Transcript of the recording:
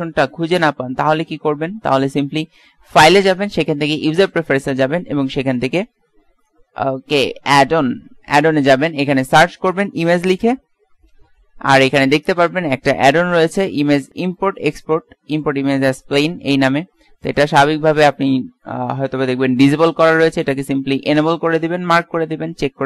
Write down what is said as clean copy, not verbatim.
অপশনটা খুঁজে না পান তাহলে কি করবেন, তাহলে সিম্পলি ফাইলে যাবেন, সেখান থেকে ইউজার প্রেফারেন্সে যাবেন এবং সেখান থেকে ওকে অ্যাড-অনে যাবেন, এখানে সার্চ করবেন ইমেজ লিখে, আর এখানে দেখতে পারবেন একটা অ্যাড-অন রয়েছে image import export image as plane এই নামে। তো এটা স্বাভাবিকভাবে আপনি হয়তোবা দেখবেন ডিসেবল করা রয়েছে, এটাকে সিম্পলি এনেবল করে দিবেন, মার্ক করে দিবেন, চেক